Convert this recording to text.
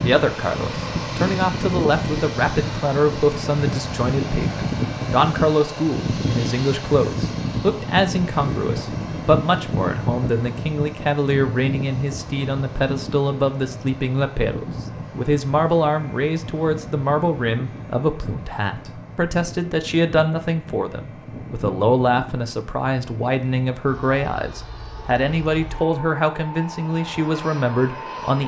The other Carlos, turning off to the left with a rapid clatter of hoofs on the disjointed pavement. Don Carlos Gould, in his English clothes, looked as incongruous, but much more at home than the kingly cavalier reining in his steed on the pedestal above the sleeping leperos, with his marble arm raised towards the marble rim of a plumed hat, protested that she had done nothing for them, with a low laugh and a surprised widening of her grey eyes. Had anybody told her how convincingly she was remembered on the